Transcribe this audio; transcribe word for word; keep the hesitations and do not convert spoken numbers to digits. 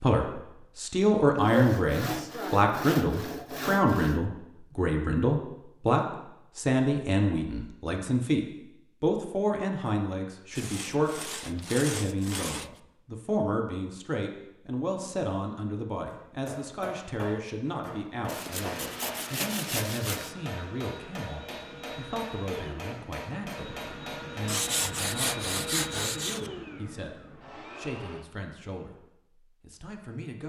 Color: steel or iron gray, black brindle, brown brindle, gray brindle, black, sandy, and wheaten. Legs and feet: both fore and hind legs should be short and very heavy in bone, the former being straight and well set on under the body, as the Scottish Terrier should not be out at all. As long as I've never seen a real kennel, I felt the rope animal quite natural, and I not really do what to do, he said, shaking his friend's shoulder. It's time for me to go.